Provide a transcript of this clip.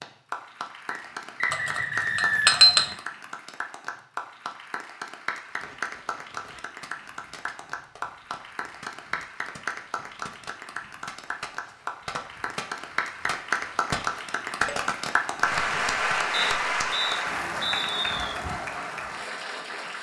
(no speech)